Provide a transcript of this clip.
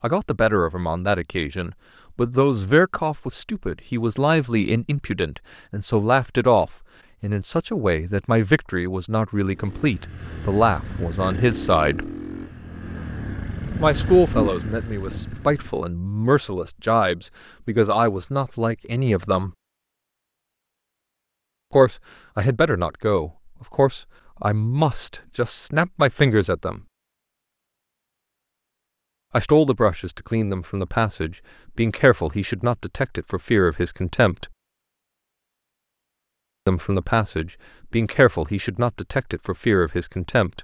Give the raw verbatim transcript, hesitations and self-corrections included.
I got the better of him on that occasion, but though Zverkov was stupid, he was lively and impudent, and so laughed it off, and in such a way that my victory was not really complete. The laugh was on his side. My schoolfellows met me with spiteful and merciless gibes, because I was not like any of them. Of course, I had better not go. Of course, I must just snap my fingers at them. I stole the brushes to clean them from the passage, being careful he should not detect it for fear of his contempt. Them from the passage, being careful he should not detect it for fear of his contempt.